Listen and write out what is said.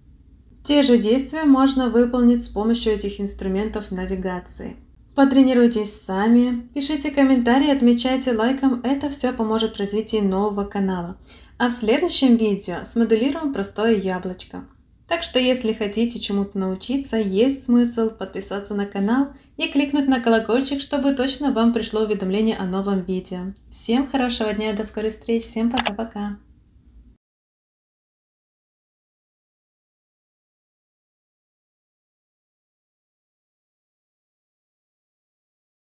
Те же действия можно выполнить с помощью этих инструментов навигации. Потренируйтесь сами, пишите комментарии, отмечайте лайком, это все поможет в развитии нового канала. А в следующем видео смоделируем простое яблочко. Так что если хотите чему-то научиться, есть смысл подписаться на канал и кликнуть на колокольчик, чтобы точно вам пришло уведомление о новом видео. Всем хорошего дня и до скорых встреч, всем пока-пока!